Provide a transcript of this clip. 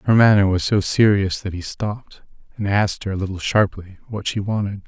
Her manner was so serious that he stopped and asked her a little sharply what she wanted.